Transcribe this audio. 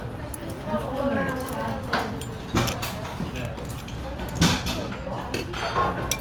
(no speech)